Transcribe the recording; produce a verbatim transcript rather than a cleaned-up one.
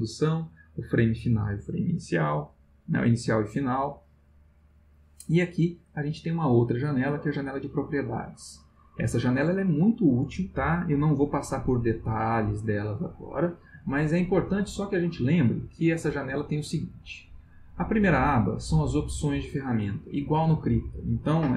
o frame final e o frame inicial, né, inicial e final. E aqui a gente tem uma outra janela, que é a janela de propriedades. Essa janela ela é muito útil, tá? Eu não vou passar por detalhes delas agora, mas é importante só que a gente lembre que essa janela tem o seguinte. A primeira aba são as opções de ferramenta, igual no Krita. Então,